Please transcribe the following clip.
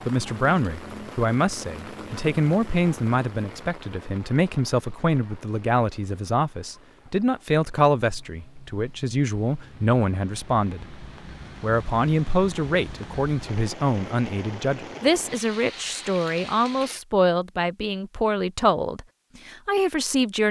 But Mr. Brownrigg, who I must say, had taken more pains than might have been expected of him to make himself acquainted with the legalities of his office, did not fail to call a vestry, to which, as usual, no one had responded. Whereupon he imposed a rate according to his own unaided judgment. This is a rich story, almost spoiled by being poorly told. I have received your